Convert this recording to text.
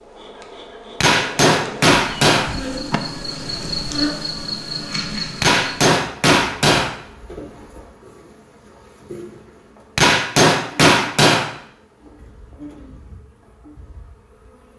(no speech)